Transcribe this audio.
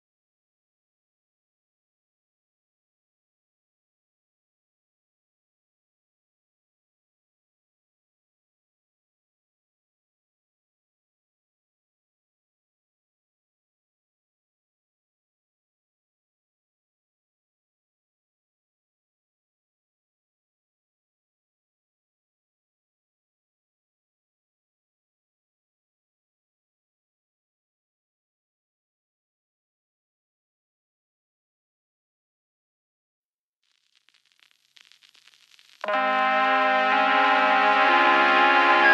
(no speech)